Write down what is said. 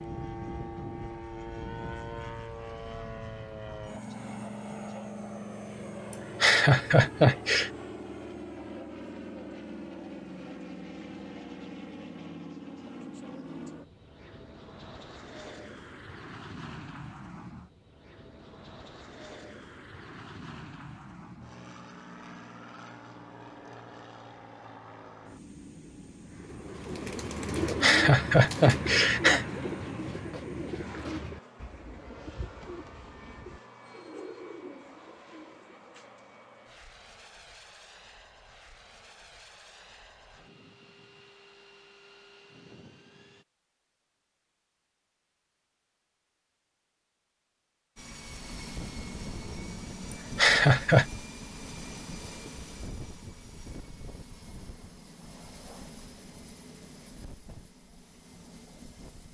(no speech)